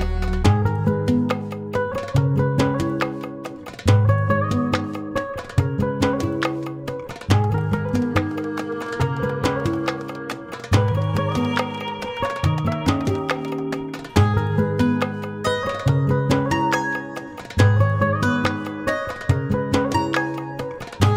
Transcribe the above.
(no speech)